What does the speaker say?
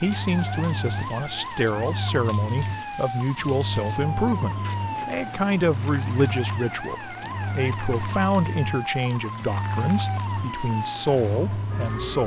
He seems to insist upon a sterile ceremony of mutual self-improvement, a kind of religious ritual, a profound interchange of doctrines between soul and soul.